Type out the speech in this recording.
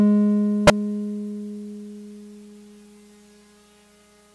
(no speech)